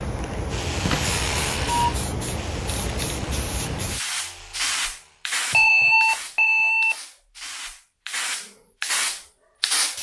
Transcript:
(no speech)